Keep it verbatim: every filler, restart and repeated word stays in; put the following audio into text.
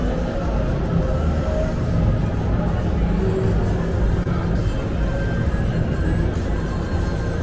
(no speech)